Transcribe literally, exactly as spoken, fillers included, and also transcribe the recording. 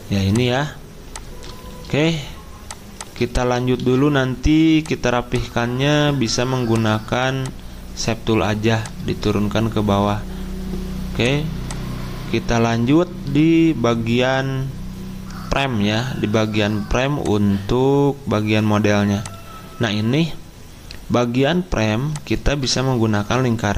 Ya ini ya. Oke, kita lanjut dulu, nanti kita rapihkannya bisa menggunakan shape tool aja, diturunkan ke bawah. Oke, kita lanjut di bagian frame ya, di bagian frame untuk bagian modelnya. Nah ini bagian frame kita bisa menggunakan lingkaran.